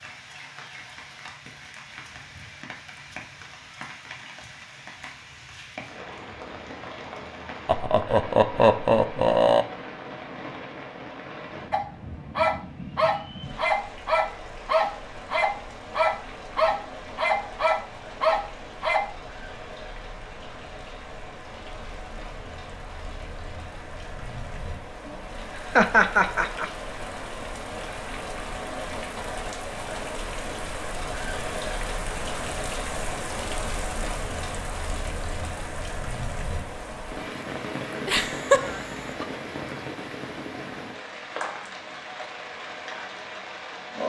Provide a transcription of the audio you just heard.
(no speech)